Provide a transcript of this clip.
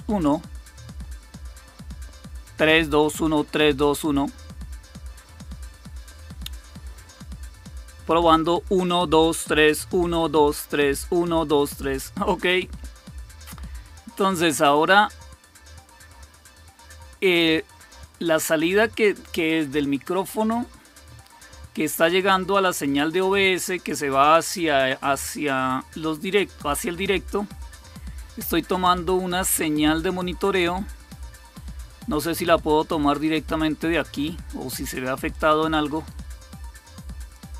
1, 3, 2, 1, 3, 2, 1. Probando 1, 2, 3, 1, 2, 3, 1, 2, 3. Ok. Entonces ahora la salida que es del micrófono que está llegando a la señal de OBS que se va hacia el directo. Estoy tomando una señal de monitoreo. No sé si la puedo tomar directamente de aquí o si se ve afectado en algo.